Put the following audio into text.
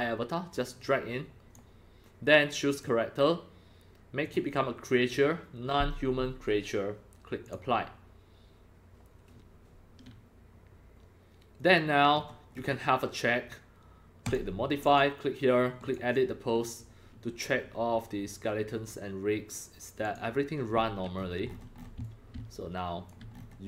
avatar, just drag in, then choose character, make it become a creature, non-human creature, click apply. Then now you can have a check, click the modify, click here, click edit the pose to check off the skeletons and rigs, is that everything run normally. So now